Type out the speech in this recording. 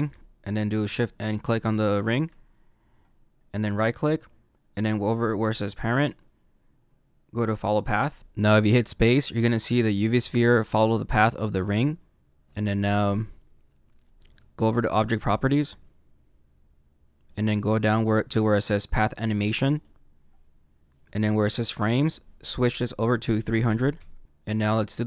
and then do shift and click on the ring, and then right click, and then over where it says parent, go to follow path. Now if you hit space, you're going to see the UV sphere follow the path of the ring, and then go over to object properties, and then go down to where it says path animation, and then where it says frames, switch this over to 300. And now let's do